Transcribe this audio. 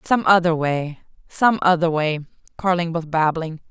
Some other way, Carling was babbling.